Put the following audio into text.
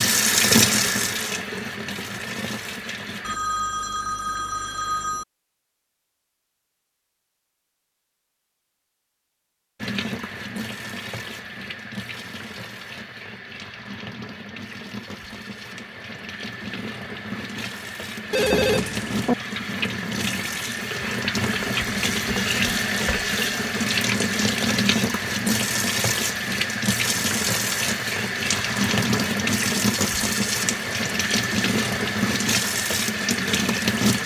(no speech)